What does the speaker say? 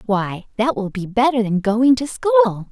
Why, that will be better than going to school.